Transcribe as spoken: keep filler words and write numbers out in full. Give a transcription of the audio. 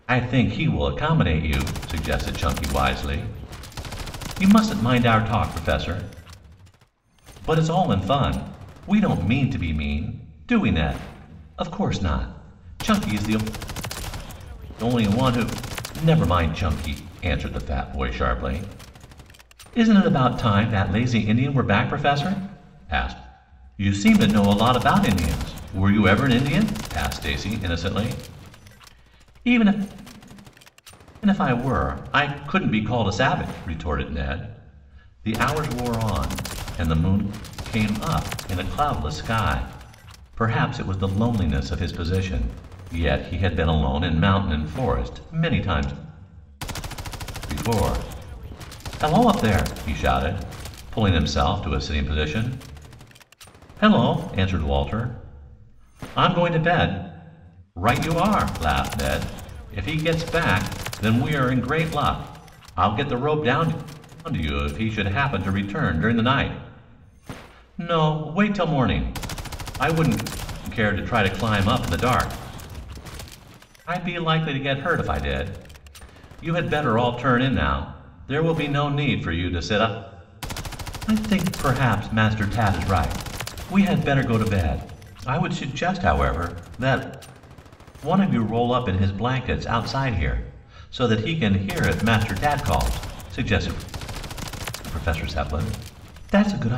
I think he will accommodate you, suggested Chunky wisely. You mustn't mind our talk, Professor. But it's all in fun. We don't mean to be mean, do we, Ned? Of course not. Chunky is the only one who... Never mind, Chunky, answered the fat boy sharply. Isn't it about time that lazy Indian were back, Professor? Asked. You seem to know a lot about Indians. Were you ever an Indian? Asked Stacy innocently. Even if, even if I were, I couldn't be called a savage, retorted Ned. The hours wore on, and the moon came up in a cloudless sky. Perhaps it was the loneliness of his position, yet he had been alone in mountain and forest many times before. Hello up there, he shouted, pulling himself to a sitting position. Hello, answered Walter. I'm going to bed. Right you are, laughed Ned. If he gets back, then we are in great luck. I'll get the rope down to you if he should happen to return during the night. No, wait till morning. I wouldn't care to try to climb up in the dark. I'd be likely to get hurt if I did. You had better all turn in now. There will be no need for you to sit up. I think perhaps Master Tad is right. We had better go to bed. I would suggest, however, that one of you roll up in his blankets outside here, so that he can hear if Master Tad calls, suggested Professor Zeppelin. That's a good idea.